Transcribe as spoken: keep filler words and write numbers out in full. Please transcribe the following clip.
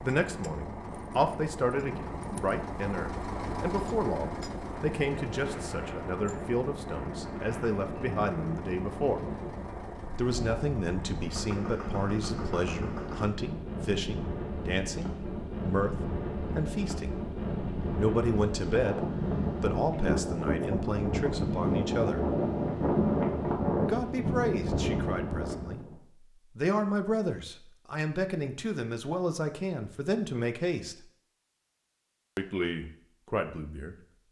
The next morning, off they started again, bright and early, and before long, they came to just such another field of stones as they left behind them the day before. There was nothing then to be seen but parties of pleasure, hunting, fishing, dancing, mirth, and feasting. Nobody went to bed, but all passed the night in playing tricks upon each other. "God be praised," she cried presently. "They are my brothers. I am beckoning to them as well as I can for them to make haste." "Quickly," cried Bluebeard.